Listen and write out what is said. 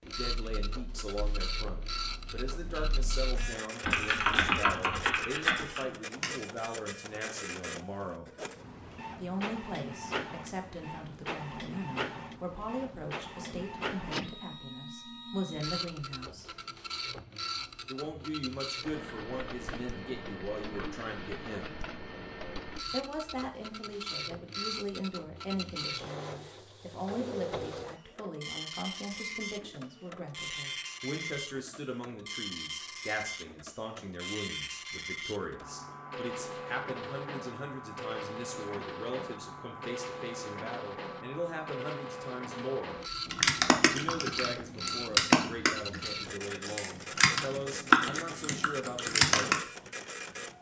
dead lay in heaps along their front. But as the darkness settled down and the end reached battle, they meant to fight with equal valor and tenacity on the morrow. The only place, except in front of the grand piano, where Polly approached a state of comparative happiness, was in the greenhouse. It won't do you much good for one of his men to get you while you are trying to get him. There was that in Felicia that would easily endure any condition in life, if only the liberty to act fully on her conscientious convictions were granted her. Winchester stood among the trees, gasping and staunching their wounds, but victorious. But it's happened hundreds and hundreds of times in this war that relatives have come face to face in battle, and it'll happen hundreds of times more. We know the dragons before us, and the great battle can't be delayed long. But fellows, I'm not so sure about the result.